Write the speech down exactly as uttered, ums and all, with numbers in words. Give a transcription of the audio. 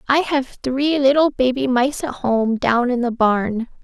I have three little baby mice at home down in the barn.